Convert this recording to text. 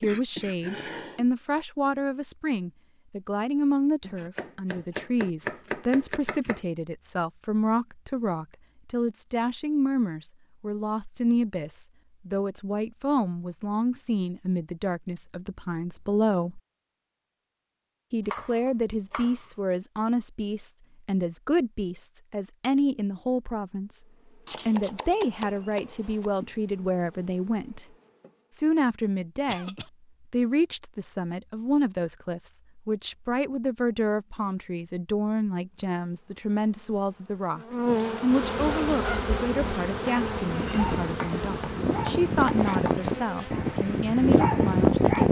Here was shade in the fresh water of a spring that, gliding among the turf under the trees, thence precipitated itself from rock to rock till its dashing murmurs were lost in the abyss, though its white foam was long seen amid the darkness of the pines below. He declared that his beasts were as honest beasts and as good beasts as any in the whole province, and that they had a right to be well treated wherever they went. Soon after midday they reached the summit of one of those cliffs, which, bright with the verdure of palm trees, adorn like gems the tremendous walls of the rocks, and which overlooked the greater part of Gascony and part of Languedoc. She thought not of herself, and the animated smile she gave